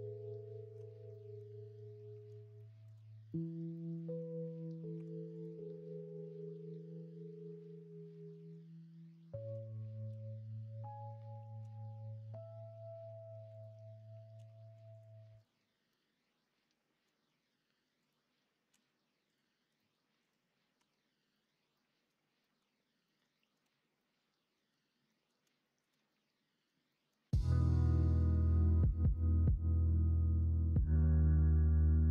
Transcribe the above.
(no speech)